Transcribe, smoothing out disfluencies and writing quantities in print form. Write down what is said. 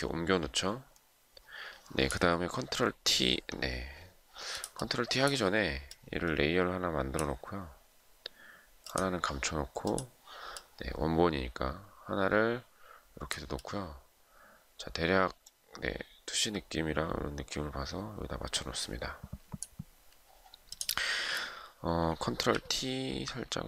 이렇게 옮겨 놓죠. 네, 그 다음에 컨트롤 T. 네, 컨트롤 T 하기 전에 얘를 레이어를 하나 만들어 놓고요. 하나는 감춰 놓고, 네, 원본이니까 하나를 이렇게 놓고요. 자, 대략 네, 투시 느낌이랑 이런 느낌을 봐서 여기다 맞춰 놓습니다. 컨트롤 T 살짝